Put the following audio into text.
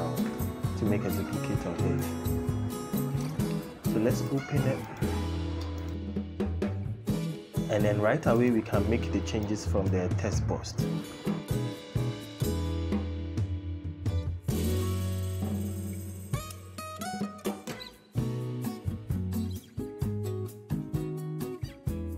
to make a duplicate of it. So let's open it. And then right away we can make the changes from the text box.